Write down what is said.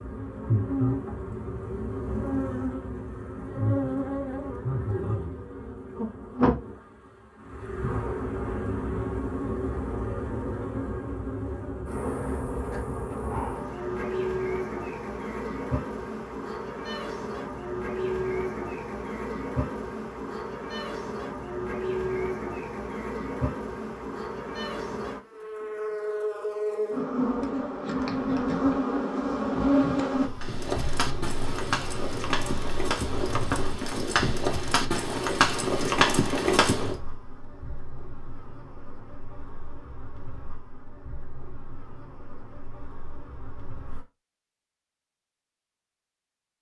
(no speech)